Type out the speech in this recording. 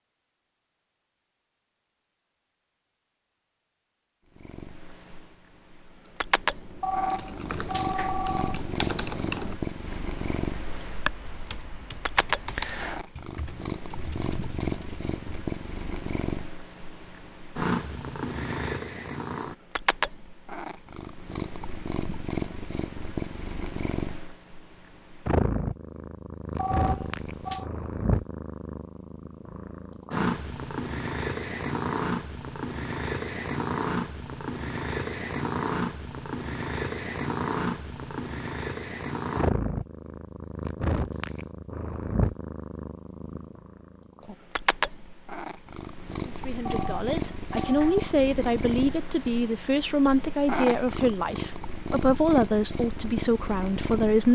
$300, I can only say that I believe it to be the first romantic idea of her life. Above all others ought to be so crowned, for there is